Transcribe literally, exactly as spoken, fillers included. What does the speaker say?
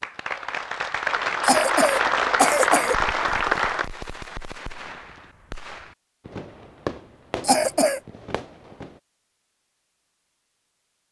(no speech)